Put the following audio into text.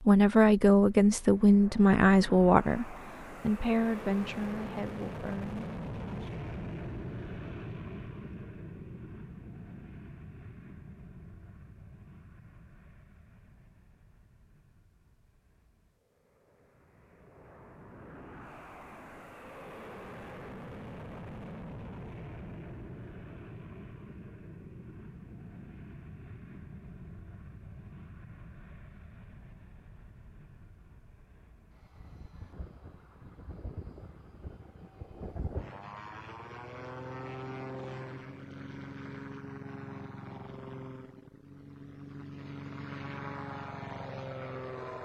Whenever I go against the wind, my eyes will water, and peradventure my head will burn.